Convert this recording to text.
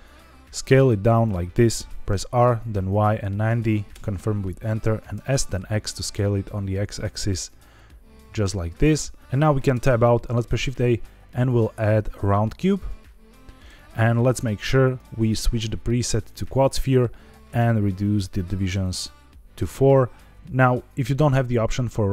Scale it down like this, press R, then Y and 90, confirm with Enter, and S then X to scale it on the X-axis, just like this. And now we can tab out and let's press Shift A and we'll add a round cube. And let's make sure we switch the preset to quad sphere and reduce the divisions to 4. Now, if you don't have the option for